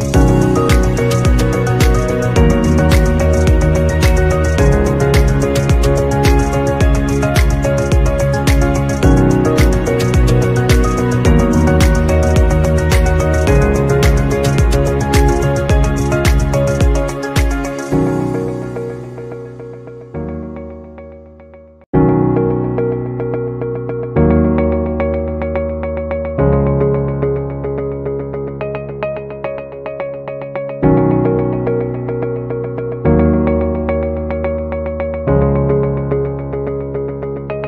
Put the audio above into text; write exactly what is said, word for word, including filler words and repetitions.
(no speech)